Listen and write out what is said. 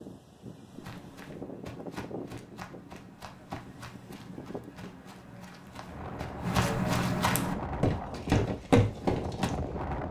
(no speech)